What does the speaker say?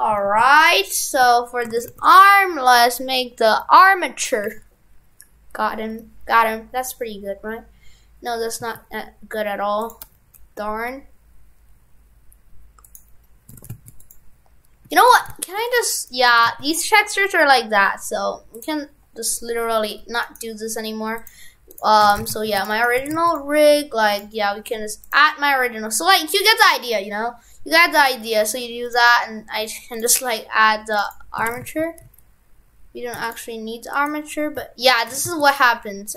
Alright, so for this arm, let's make the armature. Got him. That's pretty good, right? No, that's not good at all. Darn. You know what? Can I just, yeah, these textures are like that, so we can just literally not do this anymore. So yeah, my original rig, like, yeah, we can just add my original. So like, you get the idea, you know? You got the idea, so you do that, and I can just like add the armature. We don't actually need the armature, but yeah, this is what happens.